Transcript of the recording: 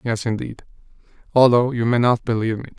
Yes, indeed. Although you may not believe me,